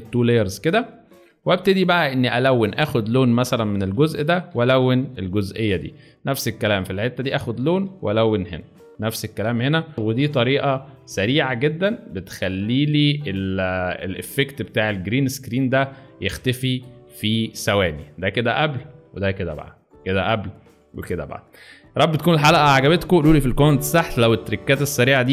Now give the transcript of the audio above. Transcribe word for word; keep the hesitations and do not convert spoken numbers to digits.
تو لايرز كده، وابتدي بقى اني الون، اخد لون مثلا من الجزء ده والون الجزئيه دي. نفس الكلام في الحته دي، اخد لون والون هنا، نفس الكلام هنا. ودي طريقه سريعه جدا بتخلي لي الافكت بتاع الجرين سكرين ده يختفي في ثواني. ده كده قبل وده كده بعد، كده قبل وكده بعد. رب تكون الحلقه عجبتكم. قولوا لي في الكومنتس تحت لو التريكات السريعه دي